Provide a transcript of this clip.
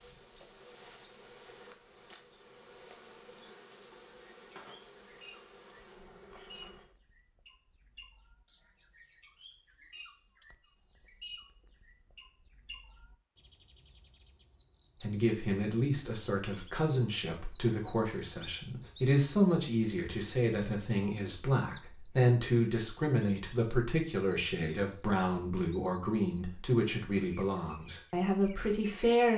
And give him at least a sort of cousinship to the quarter sessions. It is so much easier to say that a thing is black than to discriminate the particular shade of brown, blue, or green to which it really belongs. I have a pretty fair